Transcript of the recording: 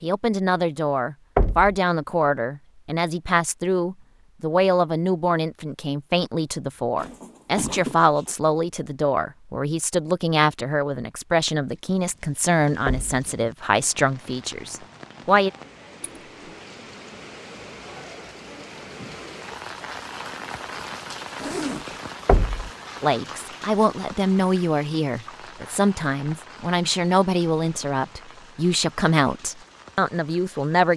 He opened another door, far down the corridor, and as he passed through, the wail of a newborn infant came faintly to the fore. Esther followed slowly to the door, where he stood looking after her with an expression of the keenest concern on his sensitive, high-strung features. "Wyatt." "Lakes, I won't let them know you are here, but sometimes, when I'm sure nobody will interrupt, you shall come out. Fountain of Youth will never